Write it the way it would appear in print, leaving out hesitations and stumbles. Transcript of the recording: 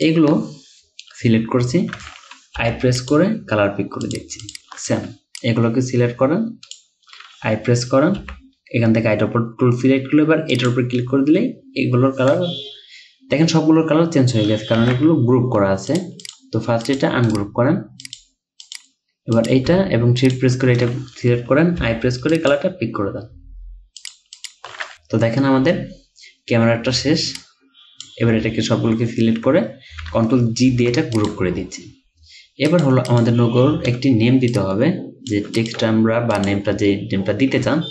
এগুলো সিলেক্ট করছি, I press করে কালার পিক করে দিচ্ছি। সেম এগুলোকে সিলেক্ট করেন, আই প্রেস করেন, এখান থেকে আইটার উপর টুল সিলেক্ট করলে এবার এটার উপর ক্লিক করে দিলেই এগুলোর কালার দেখেন সবগুলোর কালার চেঞ্জ হয়ে গেছে, কারণ এগুলো গ্রুপ করা আছে। তো ফার্স্ট এটা আনগ্রুপ করেন, এবার এইটা এবং শিফট প্রেস করে এটা সিলেক্ট করেন, আই প্রেস করে কালারটা পিক করে দেন। তো দেখেন আমাদের ক্যামেরাটা শেষ। এবার এটাকে সবগুলোকে সিলেক্ট করে কন্ট্রোল জি দিয়ে এটা গ্রুপ করে দিচ্ছি। এবার হলো আমাদের লোগোর একটি নেম দিতে হবে, যে টেক্সট আমরা বা নেমটা যে নেমটা দিতে চান